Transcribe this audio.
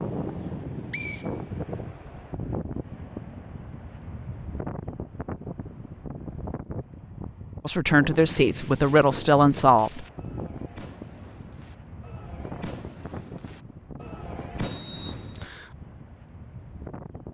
Returned to their seats with the riddle still unsolved.